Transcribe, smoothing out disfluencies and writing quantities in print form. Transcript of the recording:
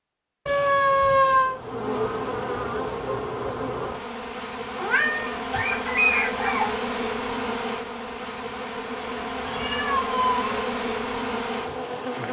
(no speech)